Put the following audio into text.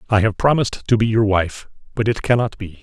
I have promised to be your wife, but it cannot be.